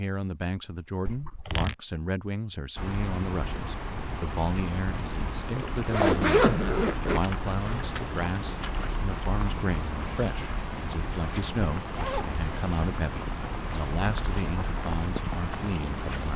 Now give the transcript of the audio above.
Here on the banks of the Jordan, larks and redwings are swinging on the rushes. The balmy air is instinct with their movement. The wildflowers, the grass, and the farm's grain are fresh as if fluffy snow had come out of heaven, and the last of the angel clouds are fleeing from the